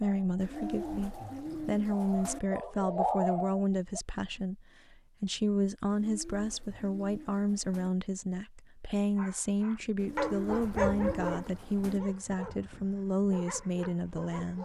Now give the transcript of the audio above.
Mary, Mother, forgive me." Then her woman spirit fell before the whirlwind of his passion, and she was on his breast with her white arms around his neck, paying the same tribute to the little blind god that he would have exacted from the lowliest maiden of the land.